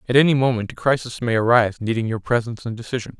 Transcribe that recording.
At any moment, a crisis may arise needing your presence and decision.